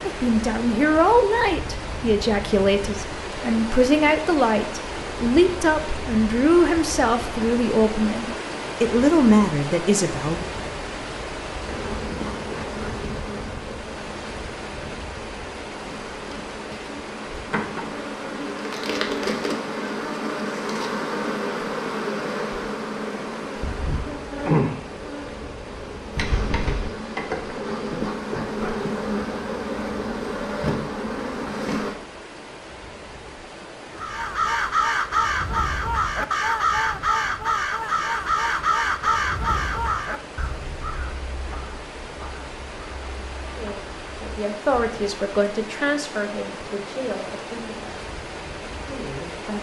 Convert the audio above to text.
"I've been down here all night," he ejaculated, and putting out the light, leaped up and drew himself through the opening. It little mattered that Isabel the authorities were going to transfer him to jail.